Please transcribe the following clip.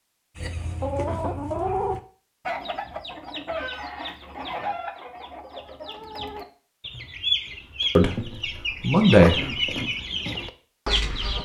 Monday.